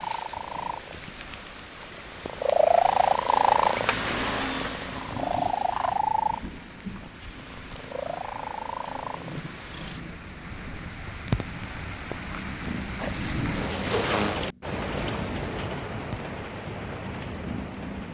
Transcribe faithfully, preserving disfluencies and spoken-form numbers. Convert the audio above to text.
(no speech)